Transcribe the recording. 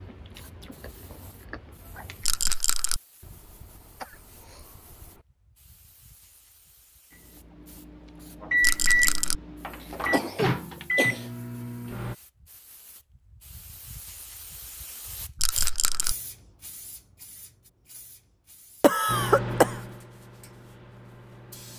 (no speech)